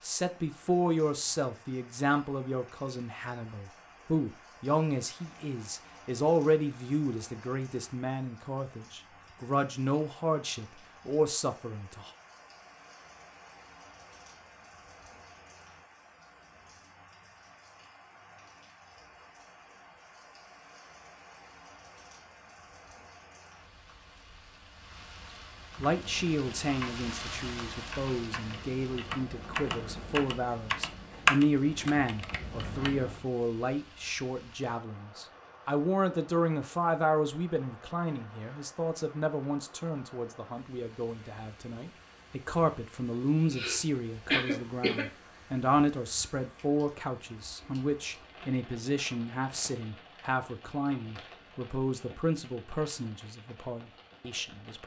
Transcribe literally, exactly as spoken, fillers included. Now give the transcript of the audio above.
set before yourself the example of your cousin Hannibal, who, young as he is, is already viewed as the greatest man in Carthage. Grudge no hardship or suffering to Light shields hang against the trees with bows and gaily painted quivers full of arrows, and near each man are three or four light, short javelins. I warrant that during the five hours we've been reclining here, his thoughts have never once turned towards the hunt we are going to have tonight. A carpet from the looms of Syria covers the ground, and on it are spread four couches, on which, in a position half sitting, half reclining, repose the principal personages of the party. Was